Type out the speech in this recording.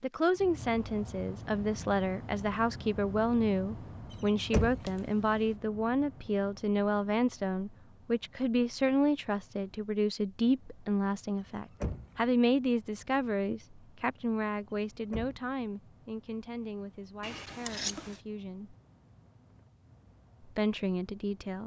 The closing sentences of this letter, as the housekeeper well knew when she wrote them, embodied the one appeal to Noel Vanstone which could be certainly trusted to produce a deep and lasting effect. Having made these discoveries, Captain Wragge wasted no time in contending with his wife's terror and confusion, venturing into details.